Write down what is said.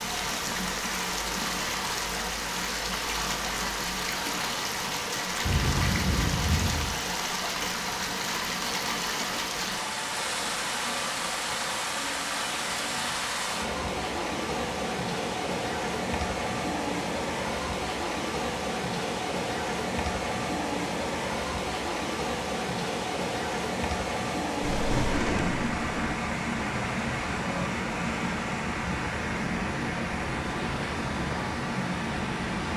(no speech)